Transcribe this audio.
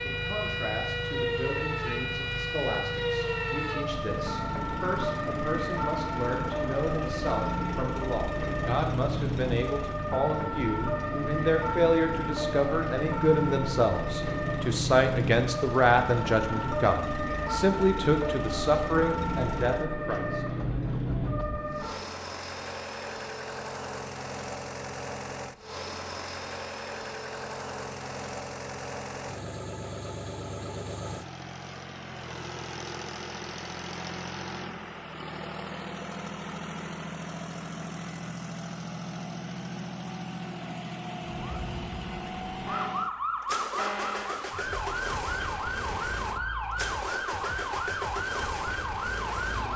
In contrast to the brilliant dreams of the scholastics, we teach this. First, a person must learn to know himself from the law. God must have been able to call a few who, in their failure to discover any good in themselves, to cite against the wrath and judgment of God, simply took to the suffering and death of Christ.